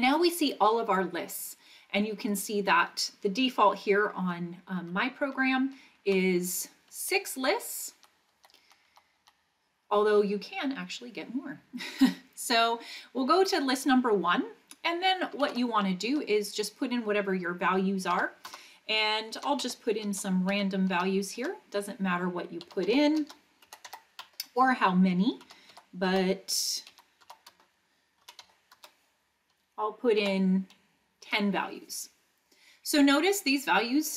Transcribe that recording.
Now we see all of our lists, and you can see that the default here on my program is 6 lists, although you can actually get more. So we'll go to list number 1, and then what you want to do is just put in whatever your values are. And I'll just put in some random values here. Doesn't matter what you put in or how many, but I'll put in 10 values. So notice these values